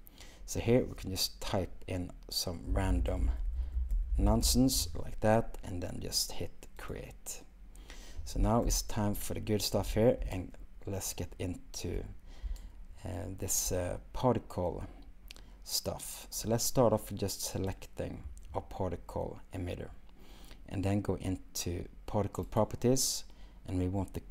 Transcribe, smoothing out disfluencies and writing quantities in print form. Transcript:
So here we can just type in some random nonsense like that and then just hit create. So now it's time for the good stuff here, and let's get into this particle stuff. So let's start off with just selecting our particle emitter and then go into particle properties, and we want the